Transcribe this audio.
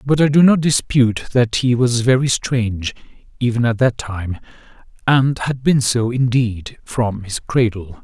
But I do not dispute that he was very strange, even at that time, and had been so indeed from his cradle.